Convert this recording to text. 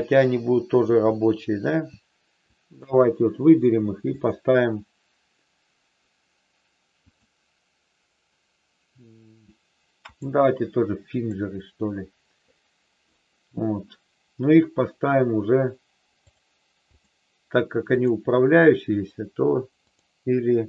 хотя они будут тоже рабочие, да? Давайте вот выберем их и поставим. Давайте тоже финджеры, что ли. Вот. Но их поставим уже, так как они управляющиеся, то или